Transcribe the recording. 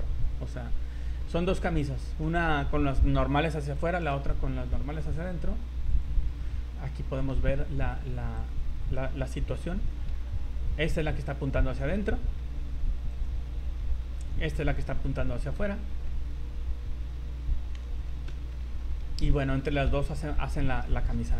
O sea, son dos camisas, una con las normales hacia afuera, la otra con las normales hacia adentro. Aquí podemos ver la situación. Esta es la que está apuntando hacia adentro. Esta es la que está apuntando hacia afuera. Y bueno, entre las dos hacen la camisa.